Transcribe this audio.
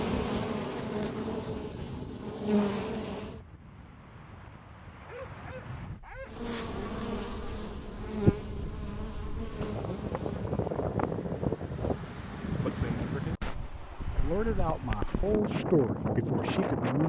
I blurted out my whole story before she could remove